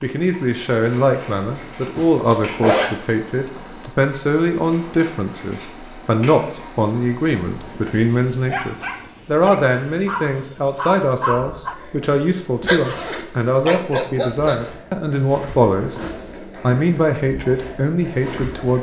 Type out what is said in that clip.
We can easily show in like manner that all other causes of hatred depend solely on differences, and not on the agreement between men's natures. There are then many things outside ourselves which are useful to us, and are therefore to be desired. And in what follows, I mean by hatred only hatred towards